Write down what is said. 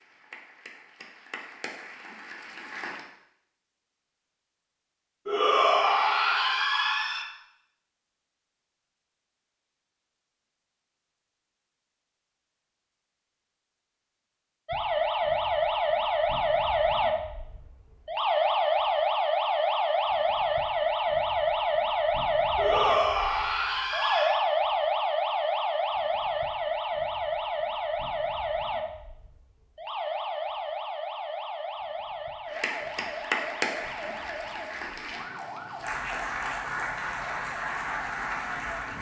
(no speech)